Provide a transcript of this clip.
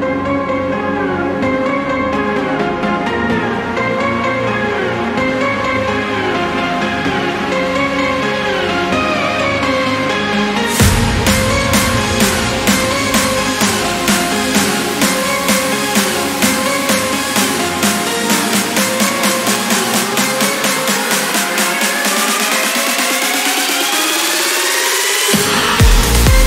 (no speech)